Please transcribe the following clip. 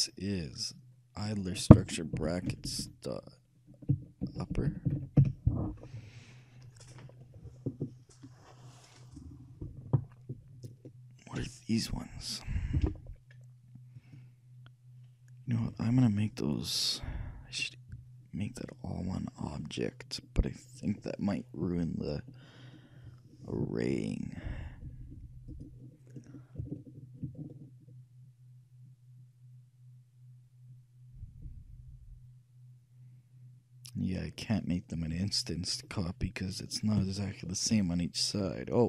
is idler structure brackets dot upper. What are these ones? You know what? I'm gonna make those. I should make that all one object, but I think that might ruin the arraying. Yeah, I can't make them an instanced copy because it's not exactly the same on each side. Oh,